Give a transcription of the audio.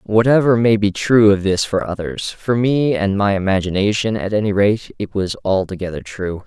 Whatever may be true of this for others, for me and my imagination, at any rate, it was altogether true.